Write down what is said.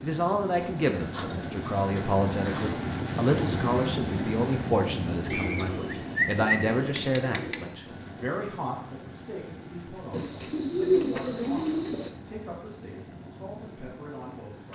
"It is all that I can give them," said Mr. Crawley, apologetically. "A little scholarship is the only fortune that has come my way, and I endeavor to share that with my children." Very hot, put the steak into deep boiling water. Put in water and wash it. Take up the steak, salt and pepper it on both sides.